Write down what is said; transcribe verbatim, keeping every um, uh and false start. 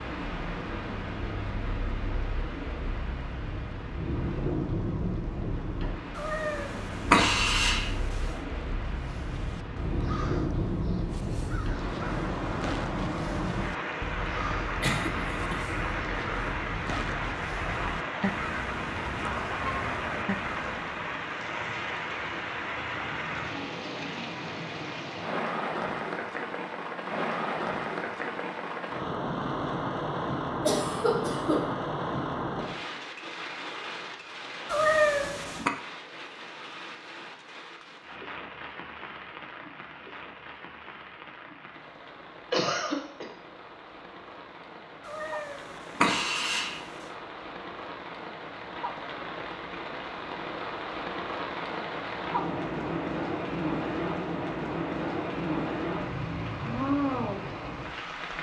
(no speech)